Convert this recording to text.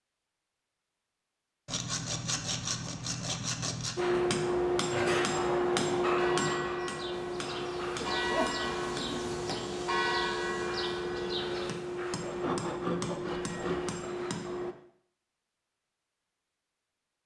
(no speech)